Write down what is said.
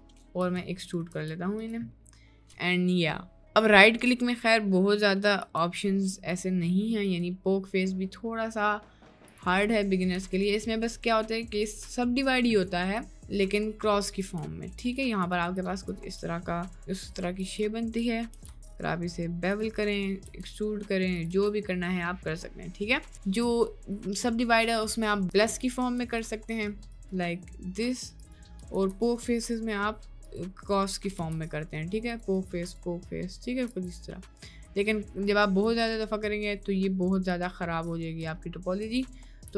और मैं एक्सट्रूड कर लेता हूँ इन्हें एंड या अब राइट क्लिक में खैर बहुत ज़्यादा ऑप्शंस ऐसे नहीं हैं, यानी पोक फेस भी थोड़ा सा हार्ड है बिगिनर्स के लिए। इसमें बस क्या होता है कि सब डिवाइड ही होता है लेकिन क्रॉस की फॉर्म में, ठीक है। यहाँ पर आपके पास कुछ इस तरह की शेप बनती है, फिर आप इसे बेवल करें, एक्सट्रूड करें, जो भी करना है आप कर सकते हैं, ठीक है। जो सब डिवाइड है उसमें आप प्लस की फॉर्म में कर सकते हैं लाइक दिस, और पोक फेसेस में आप क्रॉस की फॉर्म में करते हैं, ठीक है। पोक फेस, ठीक है, कुछ इस तरह। लेकिन जब आप बहुत ज़्यादा दफ़ा करेंगे तो ये बहुत ज़्यादा ख़राब हो जाएगी आपकी टोपोलॉजी।